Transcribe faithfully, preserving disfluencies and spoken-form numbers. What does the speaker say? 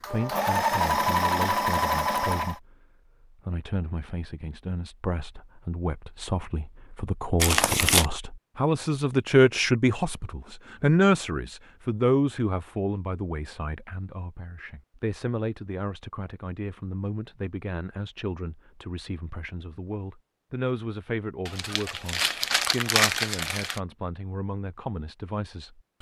Faint faint sound came in the low thud of an explosion. Then I turned my face against Ernest's breast and wept softly for the cause that was lost. Palaces of the church should be hospitals and nurseries for those who have fallen by the wayside and are perishing. They assimilated the aristocratic idea from the moment they began, as children, to receive impressions of the world. The nose was a favourite organ to work upon. Skin grafting and hair transplanting were among their commonest devices.